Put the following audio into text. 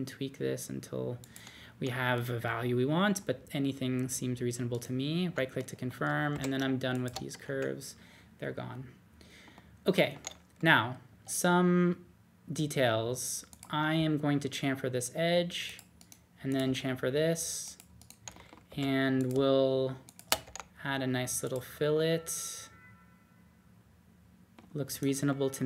tweak this until we have a value we want, but anything seems reasonable to me. Right click to confirm, and then I'm done with these curves. They're gone. Okay, now some details. I am going to chamfer this edge and then chamfer this, and we'll add a nice little fillet. Looks reasonable to me.